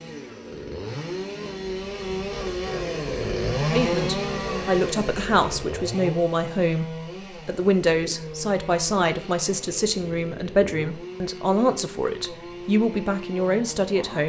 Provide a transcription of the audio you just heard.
Cleveland. I looked up at the house, which was no more my home, at the windows, side by side, of my sister's sitting room and bedroom, and, I'll answer for it, you will be back in your own study at home